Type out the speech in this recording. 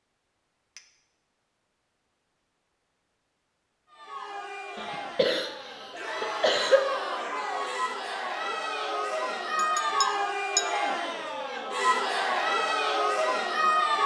(no speech)